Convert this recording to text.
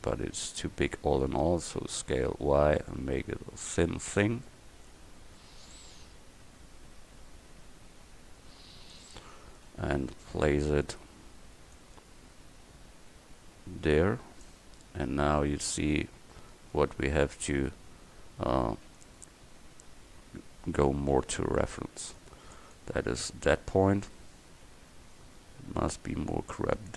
but it's too big all in all, so scale Y and make it a thin thing. And place it there. And now you see what we have to go more to reference. That is that point. It must be more correct